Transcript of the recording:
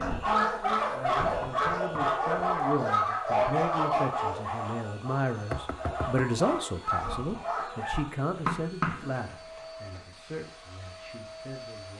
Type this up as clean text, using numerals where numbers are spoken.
Her male admirers, but it is also possible that she condescended to flatter, and it is certain that she fed them